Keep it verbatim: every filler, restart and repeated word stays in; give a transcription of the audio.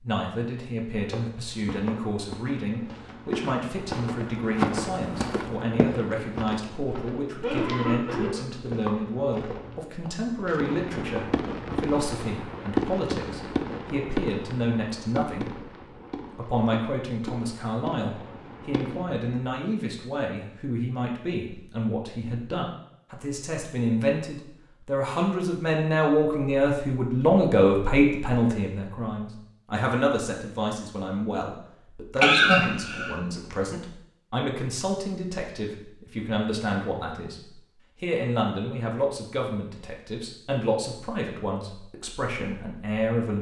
Neither did he appear to have pursued any course of reading which might fit him for a degree in science, or any other recognised portal which would give him an entrance into the learned world. Of contemporary literature, philosophy, and politics, he appeared to know next to nothing. Upon my quoting Thomas Carlyle, he inquired in the naivest way who he might be, and what he had done. Had this test been invented, there are hundreds of men now walking the earth who would long ago have paid the penalty of their crimes. I have another set of vices when I'm well, but those are the principal ones at present. I'm a consulting detective, if you can understand what that is. Here in London we have lots of government detectives, and lots of private ones. Expression and air of a